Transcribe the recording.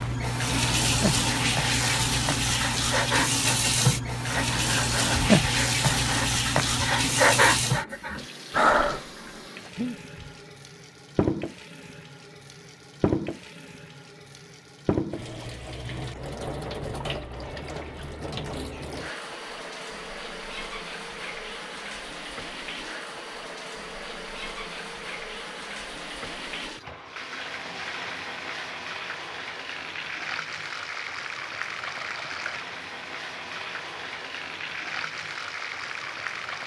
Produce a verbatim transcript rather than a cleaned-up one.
(no speech)